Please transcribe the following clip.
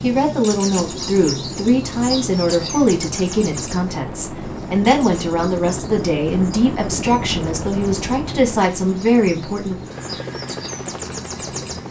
He read the little note through 3 times in order fully to take in its contents, and then went around the rest of the day in deep abstraction as though he was trying to decide some very important